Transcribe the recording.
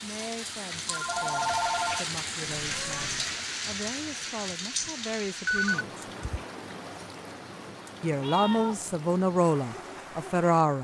May Francesco, said Machiavelli smiling. A various scholar must have various opinions. Girolamo Savonarola of Ferrara